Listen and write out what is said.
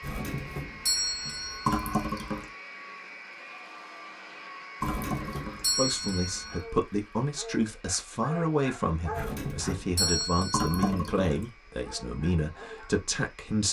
Boastfulness had put the honest truth as far away from him as if he had advanced the mean claim, there is no meaner, to tack himself